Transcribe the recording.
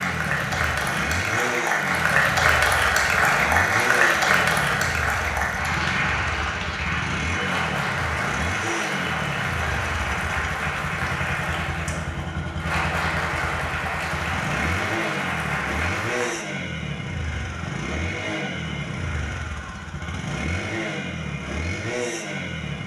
(no speech)